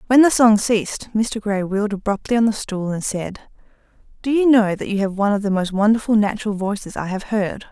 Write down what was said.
When the song ceased, Mr. Grey wheeled abruptly on the stool and said, "Do you know that you have one of the most wonderful natural voices I have heard?"